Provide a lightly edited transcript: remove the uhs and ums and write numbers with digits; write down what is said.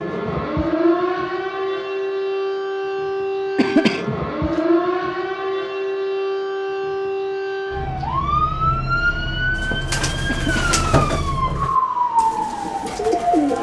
(no speech)